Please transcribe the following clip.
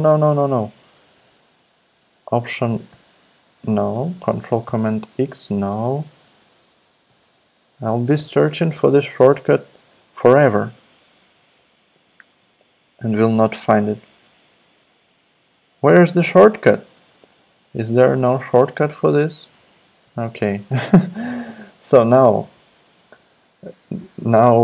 No. Option, no. Control Command X, no. I'll be searching for this shortcut forever and will not find it. Where's the shortcut? Is there no shortcut for this? Okay. So now